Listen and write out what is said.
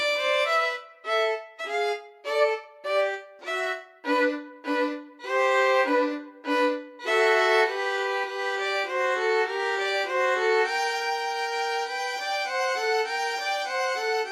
(no speech)